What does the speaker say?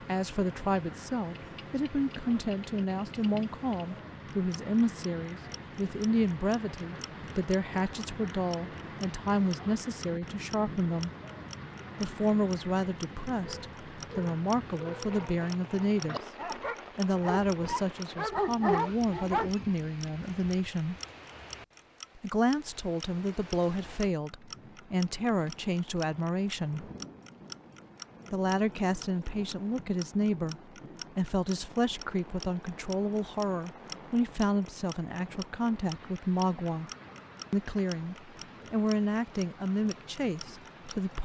As for the tribe itself, it had been content to announce to Montcalm, through his emissaries, with Indian brevity, that their hatchets were dull, and time was necessary to sharpen them. The former was rather depressed than remarkable for the bearing of the natives, and the latter was such as was commonly worn by the ordinary men of the nation. A glance told him that the blow had failed, and terror changed to admiration. The latter cast an impatient look at his neighbor, and felt his flesh creep with uncontrollable horror when he found himself in actual contact with Magua in the clearing, and were enacting a mimic chase for the